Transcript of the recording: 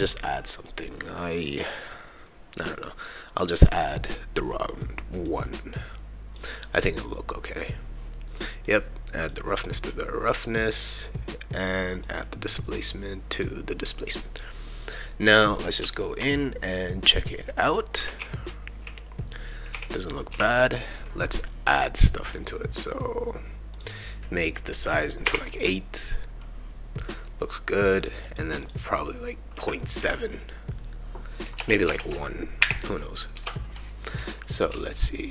just add something. I don't know. I'll just add the round 1. I think it'll look okay. Yep, add the roughness to the roughness and add the displacement to the displacement. Now let's just go in and check it out. Doesn't look bad. Let's add stuff into it. So make the size into like 8. Looks good. And then probably like 0.7. Maybe like 1. Who knows? So let's see.